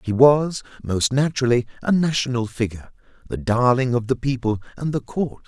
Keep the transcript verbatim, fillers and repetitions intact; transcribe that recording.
He was, most naturally, a national figure, the darling of the people and the court,